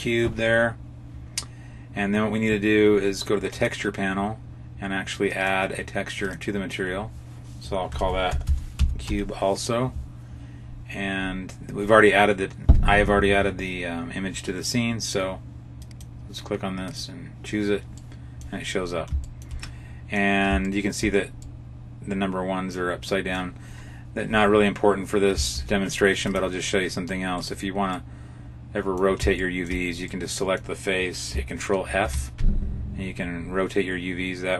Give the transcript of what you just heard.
cube there. And then what we need to do is go to the texture panel and actually add a texture to the material. So I'll call that cube also. And we've already added the image to the scene, so let's click on this and choose it, and it shows up. And you can see that the number ones are upside down. That's not really important for this demonstration, but I'll just show you something else. If you want to ever rotate your UVs, you can just select the face, hit Control F, and you can rotate your UVs that way.